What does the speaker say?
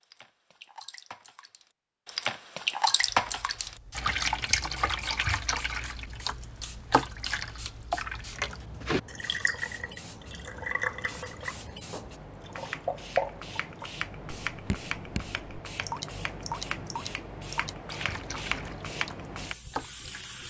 (no speech)